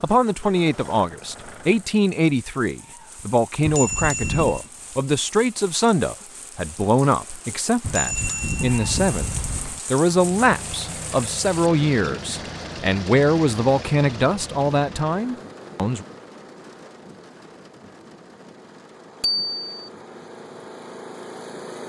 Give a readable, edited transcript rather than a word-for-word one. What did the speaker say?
Upon the 28th of August, 1883, the volcano of Krakatoa of the Straits of Sunda had blown up, except that, in the 7th, there was a lapse of several years. And where was the volcanic dust all that time?